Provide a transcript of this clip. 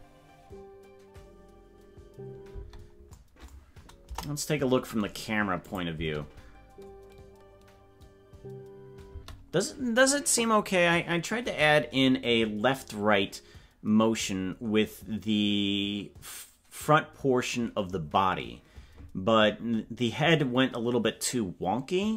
Let's take a look from the camera point of view. Does it seem okay? I tried to add in a left-right motion with the front portion of the body, but the head went a little bit too wonky.